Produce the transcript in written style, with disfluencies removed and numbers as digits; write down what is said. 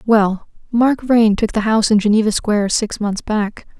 Well, Mark Vrain took the house in Geneva Square 6 months back.